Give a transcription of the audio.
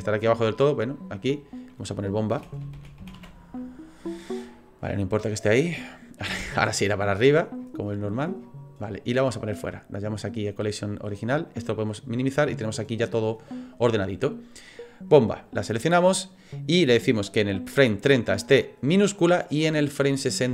estar aquí abajo del todo. Bueno, aquí vamos a poner bomba. Vale, no importa que esté ahí. Ahora sí irá para arriba, como es normal. Vale, y la vamos a poner fuera. La llevamos aquí a Collection original. Esto lo podemos minimizar y tenemos aquí ya todo ordenadito. Bomba, la seleccionamos y le decimos que en el frame 30 esté minúscula y en el frame 60